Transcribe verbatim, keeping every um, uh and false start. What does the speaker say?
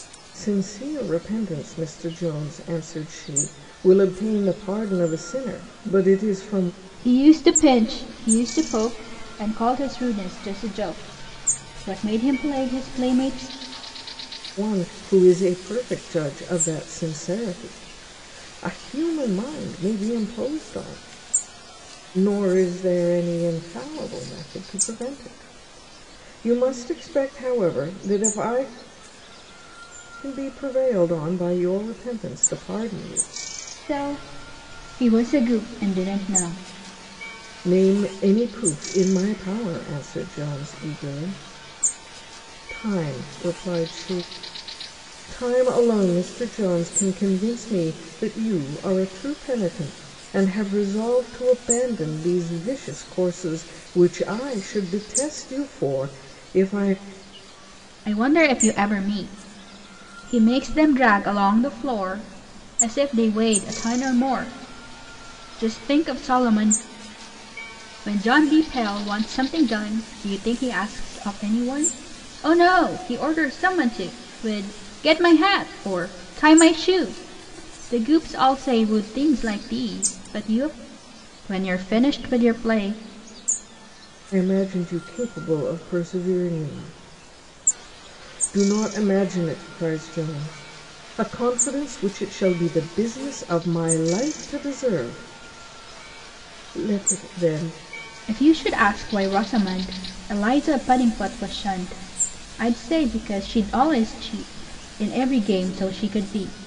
Sincere repentance, Mister Jones, answered she, will obtain the pardon of a sinner, but it is from... He used to pinch, he used to poke, and called his rudeness just a joke. What made him plague his playmates? One who is a perfect judge of that sincerity. A human mind may be imposed on, nor is there any infallible method to prevent it. You must expect, however, that if I can be prevailed on by your repentance to pardon you. So, he was a goof and didn't know. Name any proof in my power, answered Jones eagerly. Time, replied she. Time alone, Mister Jones, can convince me that you are a true penitent, and have resolved to abandon these vicious courses which I should detest you for, if I... I wonder if you ever meet. He makes them drag along the floor, as if they weighed a ton or more. Just think of Solomon. When John B. Pell wants something done, do you think he asks of anyone? Oh no, he orders someone to, with, get my hat, or tie my shoe. The goops all say rude things like these, but you, when you're finished with your play... I imagined you capable of persevering in them. Do not imagine it, cries Jones. A confidence which it shall be the business of my life to deserve. Let it, then. If you should ask why Rosamond, Eliza Puddingfoot, was shunned, I'd say because she'd always cheat in every game till she could beat.